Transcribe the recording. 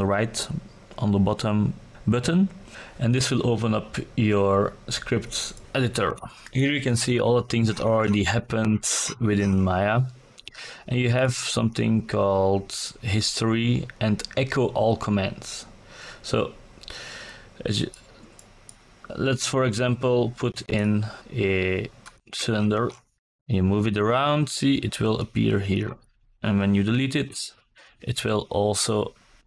right on the bottom button, and this will open up your script editor. Here you can see all the things that already happened within Maya, and you have something called history and echo all commands. So let's for example put in a cylinder. You move it around, see, it will appear here, and when you delete it, it will also